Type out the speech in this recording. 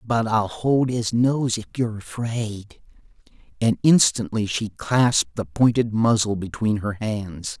but I'll hold his nose if you're afraid." And instantly she clasped the pointed muzzle between her hands.